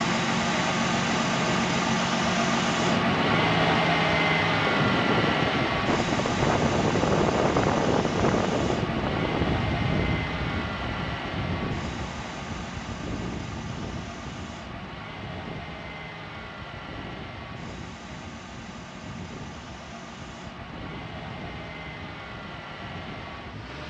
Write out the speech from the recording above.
(no speech)